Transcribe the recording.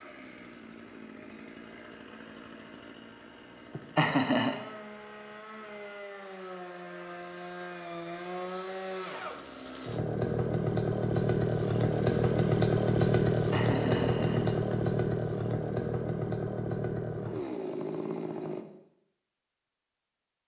(no speech)